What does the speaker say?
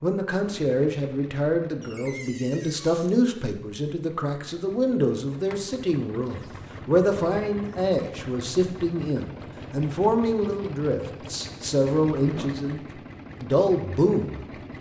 When the concierge had retired the girls began to stuff newspapers into the cracks of the windows of their sitting room, where the fine ash was sifting in and forming little drifts several inches. Dull boom!